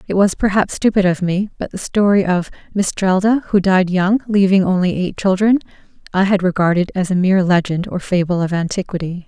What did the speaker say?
It was perhaps stupid of me, but the story of Mistrelda, who died young, leaving only 8 children, I had regarded as a mere legend or fable of antiquity.